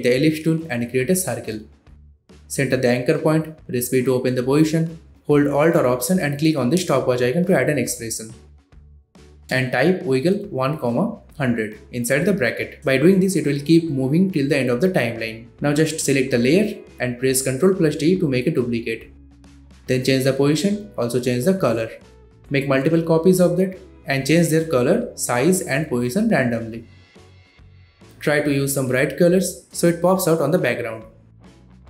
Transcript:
the ellipse tool and create a circle. Center the anchor point, press B to open the position, hold Alt or Option and click on the stopwatch icon to add an expression. And type wiggle 1,100 inside the bracket. By doing this, it will keep moving till the end of the timeline. Now just select the layer and press Ctrl+T to make a duplicate. Then change the position, also change the color. Make multiple copies of that and change their color, size and position randomly. Try to use some bright colors so it pops out on the background.